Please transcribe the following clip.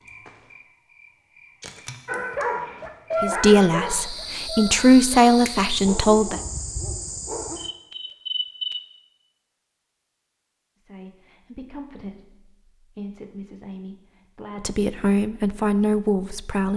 His dear lass, in true sailor fashion, told that. Say, and be comforted, answered Mrs. Amy, glad to be at home and find no wolves prowling.